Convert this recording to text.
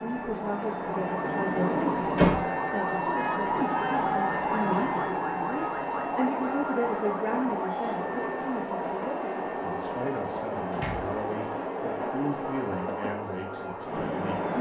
Despite our settlement, we have a cool feeling and makes it